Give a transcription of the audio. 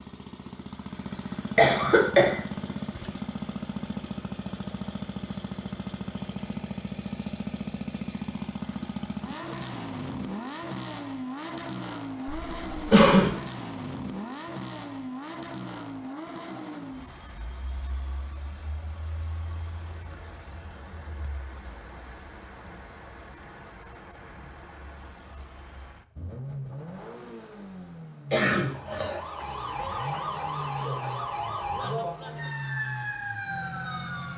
(no speech)